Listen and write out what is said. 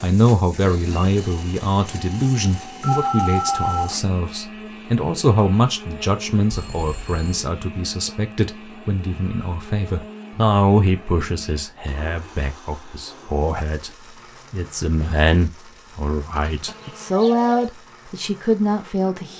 I know how very liable we are to delusion in what relates to ourselves, and also how much the judgments of our friends are to be suspected when given in our favor. Now he pushes his hair back off his forehead. It's a man, all right. It's so loud that she could not fail to